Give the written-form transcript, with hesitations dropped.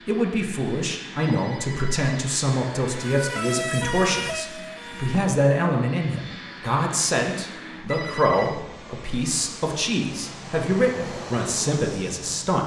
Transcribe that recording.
It would be foolish, I know, to pretend to sum up Dostoevsky as a contortionist, but he has that element in him. God sent the crow a piece of cheese. Have you written? Runs sympathy as a stunt.